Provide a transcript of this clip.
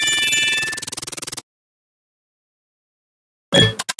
(no speech)